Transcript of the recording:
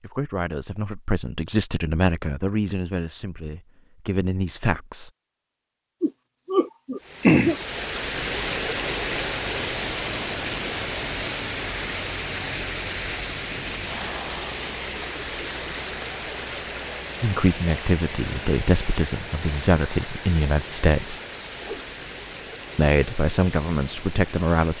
If great writers have not at present existed in America, the reason is very simply given in these facts. Increasing activity of the despotism of the majority in the United States, made by some governments to protect the morality